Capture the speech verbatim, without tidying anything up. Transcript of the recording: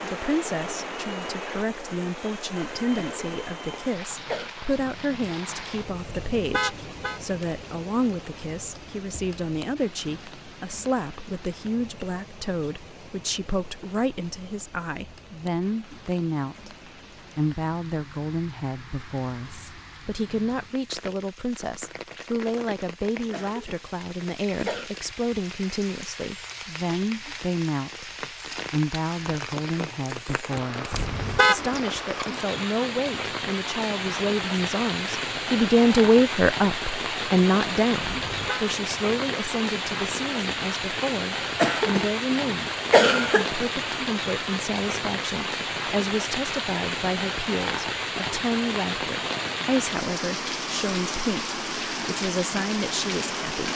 The princess, trying to correct the unfortunate tendency of the kiss, put out her hands to keep off the page, so that, along with the kiss, he received on the other cheek a slap with the huge black toad, which she poked right into his eye. Then they knelt and bowed their golden head before us. But he could not reach the little princess, who lay like a baby laughter cloud in the air, exploding continuously. Then they knelt and bowed their golden head before us. Astonished that he felt no weight when the child was laid in his arms, he began to wave her up and not down, for she slowly ascended to the ceiling as before, and there remained, living in perfect comfort and satisfaction, as was testified by her peals of tiny laughter. Eyes, however, shone pink, which was a sign that she was happy.